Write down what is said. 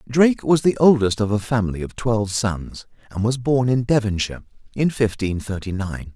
Drake was the oldest of a family of 12 sons and was born in Devonshire in 1539.